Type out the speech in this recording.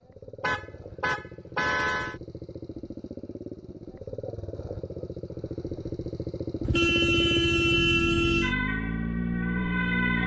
(no speech)